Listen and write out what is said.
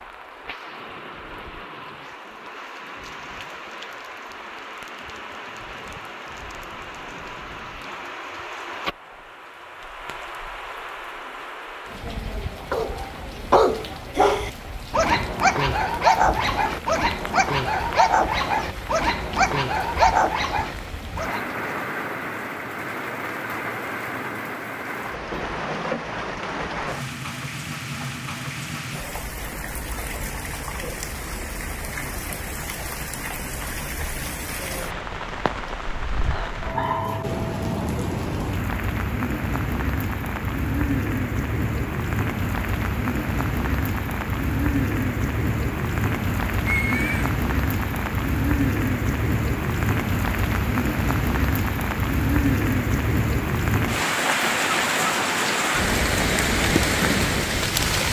(no speech)